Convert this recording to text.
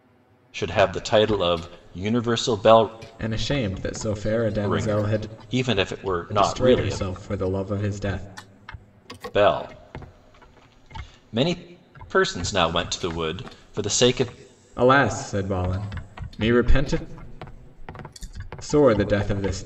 should have the title of Universal Bell, and ashamed that so fair a damsel had, even if it were not really herself for the love of his death. Bell. Many persons now went to the wood for the sake of... Alas, said Balin, me repenteth sore the death of this